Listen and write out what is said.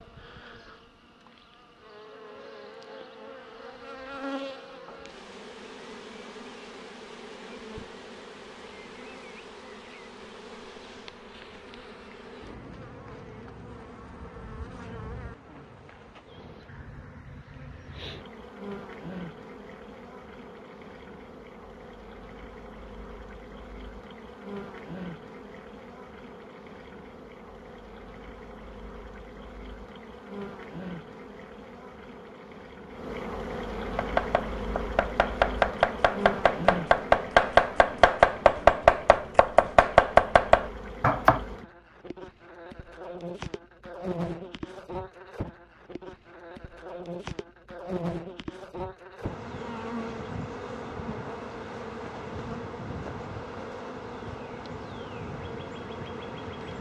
(no speech)